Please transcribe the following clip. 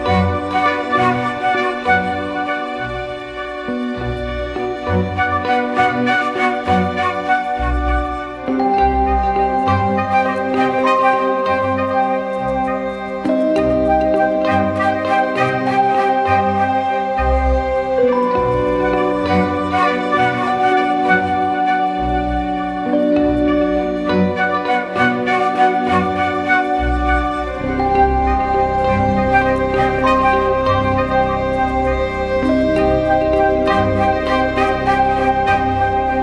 (no speech)